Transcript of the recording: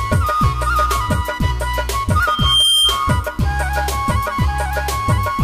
(no speech)